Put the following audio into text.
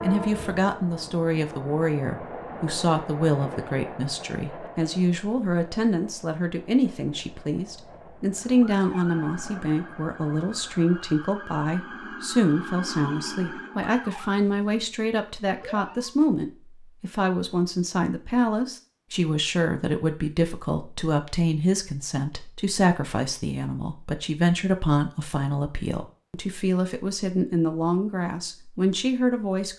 And have you forgotten the story of the warrior who sought the will of the great mystery? As usual, her attendants let her do anything she pleased, and sitting down on a mossy bank where a little stream tinkled by, soon fell sound asleep. Why, I could find my way straight up to that cot this moment. If I was once inside the palace, she was sure that it would be difficult to obtain his consent to sacrifice the animal, but she ventured upon a final appeal, to feel if it was hidden in the long grass, when she heard a voice